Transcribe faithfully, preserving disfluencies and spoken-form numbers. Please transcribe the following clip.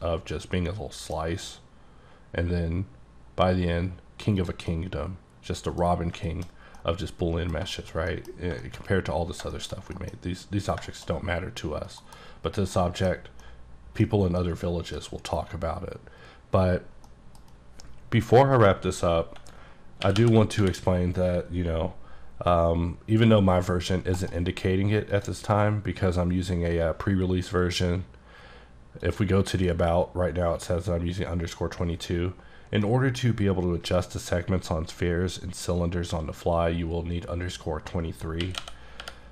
of just being a little slice. And then by the end, King of a Kingdom, just a Robin King of just Boolean meshes, right? Uh, compared to all this other stuff we made. These, these objects don't matter to us. But this object, people in other villages will talk about it. But before I wrap this up, I do want to explain that, you know, um, even though my version isn't indicating it at this time because I'm using a uh, pre-release version, if we go to the about right now, it says that I'm using underscore twenty-two. In order to be able to adjust the segments on spheres and cylinders on the fly, you will need underscore twenty-three.